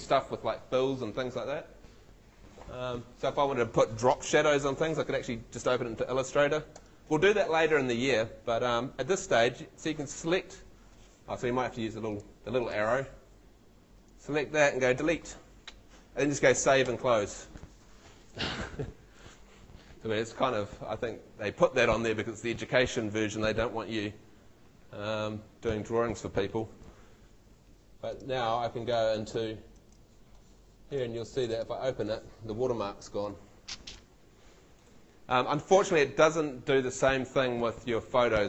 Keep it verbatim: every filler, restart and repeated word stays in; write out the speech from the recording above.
stuff with like fills and things like that. Um, so if I wanted to put drop shadows on things, I could actually just open it into Illustrator. We'll do that later in the year, but um, at this stage, so you can select, oh, so you might have to use the little, the little arrow. Select that and go delete. And then just go save and close. So it's kind of, I think they put that on there because it's the education version. They don't want you um, doing drawings for people. But now I can go into here and you'll see that if I open it, the watermark's gone. Um, unfortunately, it doesn't do the same thing with your photos.